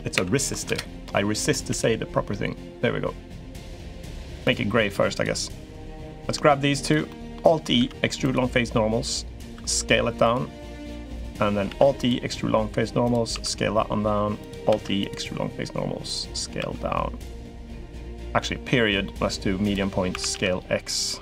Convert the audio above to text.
It's a resistor. I resist to say the proper thing. There we go. Make it gray first, I guess. Let's grab these two. Alt-E, extrude long face normals. Scale it down. And then Alt-E, extrude long face normals. Scale that one down. Alt-E, extrude long face normals. Scale down. Actually, period. Let's do medium point, scale X.